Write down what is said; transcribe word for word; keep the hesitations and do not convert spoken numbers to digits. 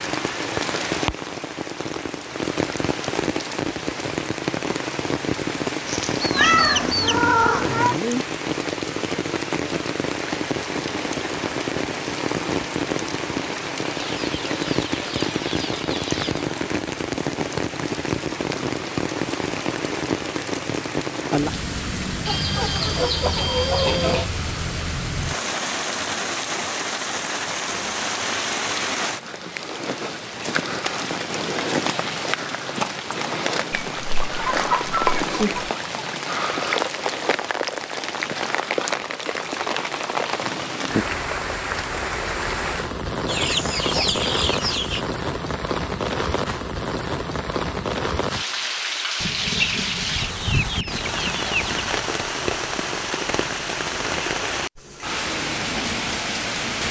Ala.